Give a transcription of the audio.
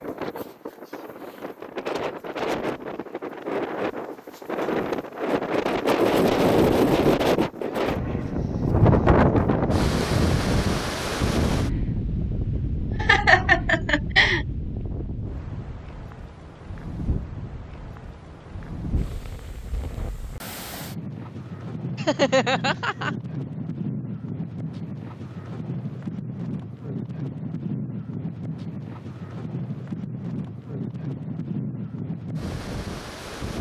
(no speech)